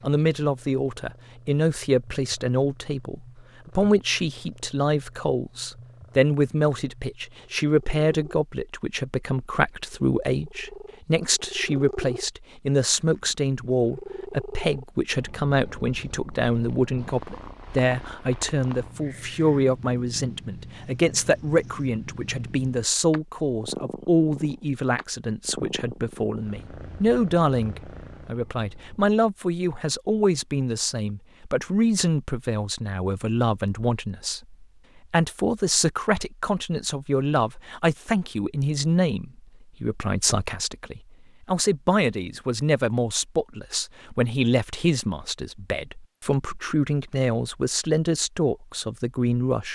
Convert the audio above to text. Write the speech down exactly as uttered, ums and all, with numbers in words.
On the middle of the altar, Oenothea placed an old table, upon which she heaped live coals. Then with melted pitch she repaired a goblet which had become cracked through age. Next she replaced, in the smoke-stained wall, a peg which had come out when she took down the wooden goblet. There I turned the full fury of my resentment against that recreant which had been the sole cause of all the evil accidents which had befallen me. "No, darling," I replied, "my love for you has always been the same, but reason prevails now over love and wantonness. And for the Socratic continence of your love, I thank you in his name," he replied sarcastically. "Alcibiades was never more spotless when he left his master's bed." From protruding nails were slender stalks of the green rush.